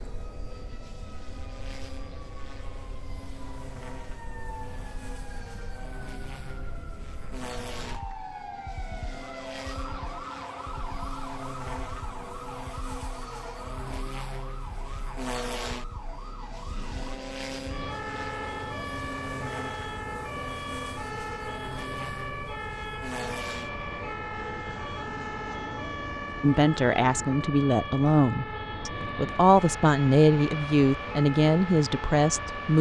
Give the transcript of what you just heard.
Inventor asks him to be let alone. With all the spontaneity of youth, and again he is depressed,